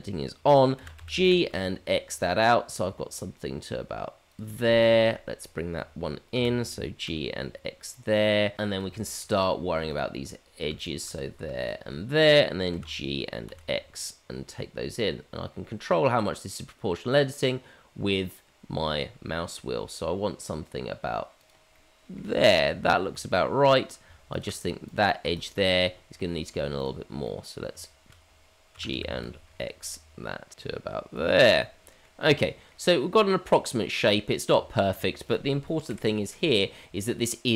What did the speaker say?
is on. G and X that out, so I've got something to about there. Let's bring that one in, so G and X there, and then we can start worrying about these edges, so there, and then G and X, and take those in, and I can control how much this is proportional editing with my mouse wheel. So I want something about there. That looks about right. I just think that edge there is going to need to go in a little bit more, so let's G and X that to about there. Okay, so we've got an approximate shape. It's not perfect, but the important thing is here is that this is